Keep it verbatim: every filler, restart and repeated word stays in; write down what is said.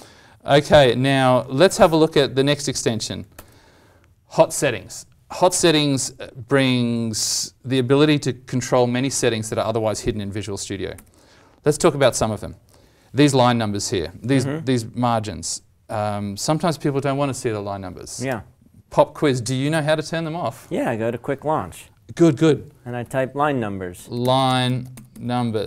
Okay, now let's have a look at the next extension. Hot settings. Hot settings brings the ability to control many settings that are otherwise hidden in Visual Studio. Let's talk about some of them. These line numbers here, these, mm-hmm. these margins. Um, sometimes people don't want to see the line numbers. Yeah. Pop quiz, do you know how to turn them off? Yeah, I go to quick launch. Good, good. And I type line numbers. Line numbers.